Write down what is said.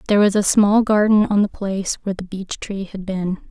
There was a small garden on the place where the beech tree had been.